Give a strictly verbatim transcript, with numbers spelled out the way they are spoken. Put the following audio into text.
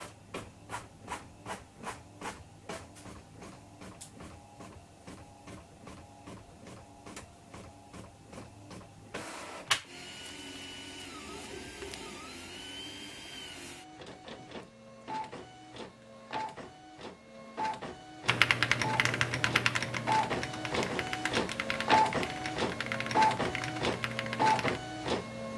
(no speech)